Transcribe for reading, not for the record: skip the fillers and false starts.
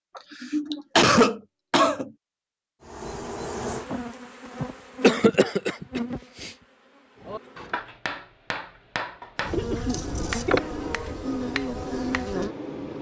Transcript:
(no speech)